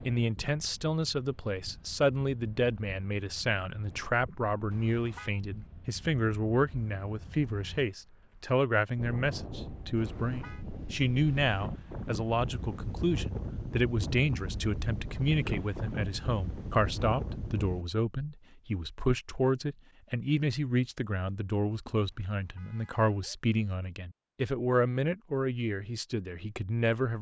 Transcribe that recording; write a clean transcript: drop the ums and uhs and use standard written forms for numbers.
In the intense stillness of the place, suddenly the dead man made a sound and the trap robber nearly fainted. His fingers were working now with feverish haste, telegraphing their message to his brain. She knew now, as a logical conclusion, that it was dangerous to attempt to communicate with him at his home. The car stopped, the door was opened, he was pushed towards it, and even as he reached the ground the door was closed behind him and the car was speeding on again. If it were a minute or a year he stood there, he could never have